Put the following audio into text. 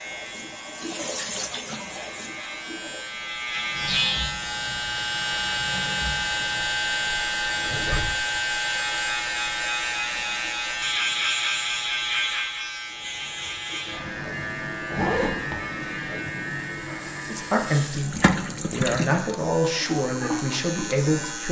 Are empty. We are not at all sure that we shall be able to